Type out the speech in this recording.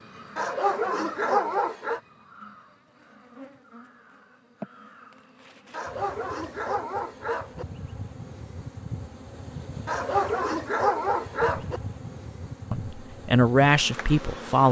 And a rash of people followed.